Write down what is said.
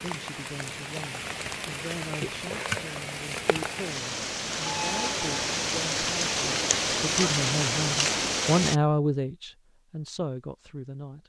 Then she began to run, and then I shouted to her in full terror, and the wild beasts ran past her, but did her no harm. 1 hour with each, and so got through the night.